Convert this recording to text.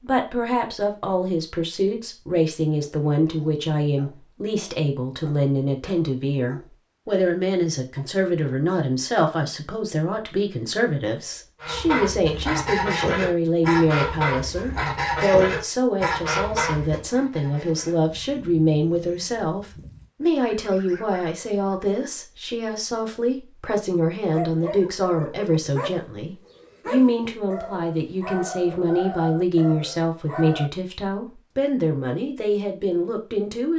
But perhaps of all his pursuits, racing is the one to which I am least able to lend an attentive ear." "Whether a man is a Conservative or not himself, I suppose there ought to be Conservatives." She was anxious that he should marry Lady Mary Palliser, though so anxious also that something of his love should remain with herself. "May I tell you why I say all this?" she asked softly, pressing her hand on the Duke's arm ever so gently. "You mean to imply that you can save money by leaguing yourself with Major Tifto?" "Spend their money they had been looked into